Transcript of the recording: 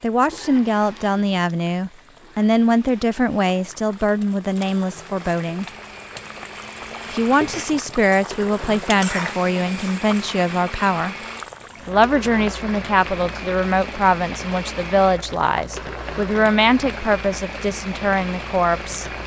They watched him gallop down the avenue, and then went their different ways, still burdened with a nameless foreboding. "If you want to see spirits, we will play phantom for you and convince you of our power." The lover journeys from the capital to the remote province in which the village lies, with the romantic purpose of disinterring the corpse.